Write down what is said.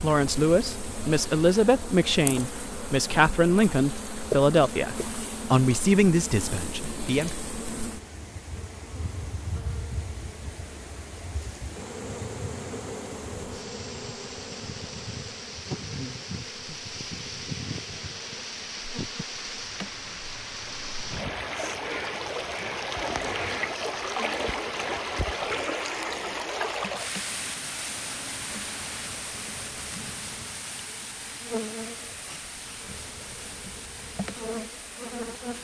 Lawrence Lewis, Miss Elizabeth McShane, Miss Catherine Lincoln, Philadelphia. On receiving this dispatch, the